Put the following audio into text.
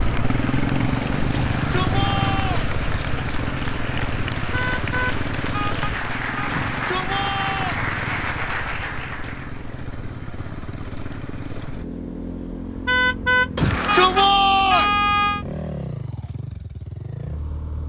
Come on!